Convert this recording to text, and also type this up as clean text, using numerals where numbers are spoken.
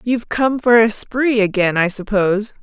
You've come for a spree again, I suppose.